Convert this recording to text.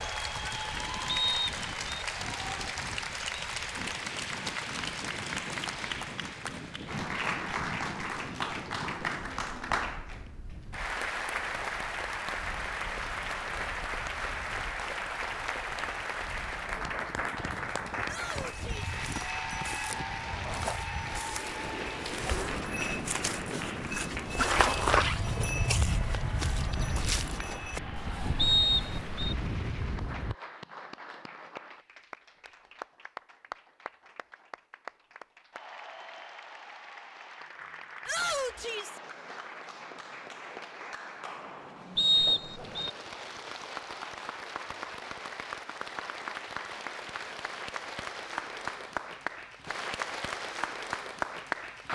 Jeez!